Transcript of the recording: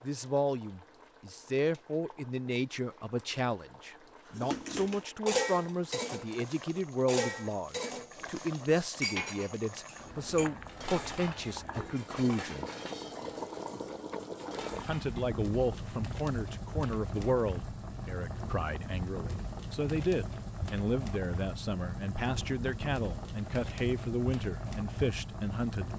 This volume is therefore in the nature of a challenge, not so much to astronomers as to the educated world at large, to investigate the evidence for so portentous a conclusion. Hunted like a wolf from corner to corner of the world, Eric cried angrily. So they did, and lived there that summer, and pastured their cattle, and cut hay for the winter, and fished and hunted.